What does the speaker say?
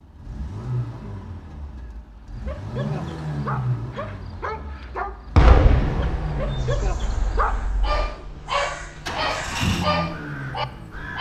(no speech)